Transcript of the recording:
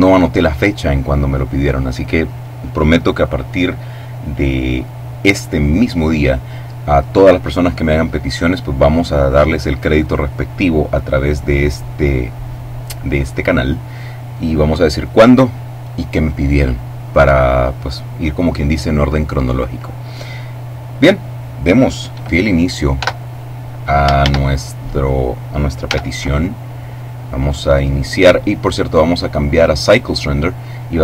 no anoté la fecha en cuando me lo pidieron, así que prometo que a partir de este mismo día a todas las personas que me hagan peticiones, pues vamos a darles el crédito respectivo a través de este canal, y vamos a decir cuándo y qué me pidieron, para pues ir, como quien dice, en orden cronológico. Bien, demos fiel inicio a nuestra petición. Vamos a iniciar, y por cierto vamos a cambiar a Cycles Render y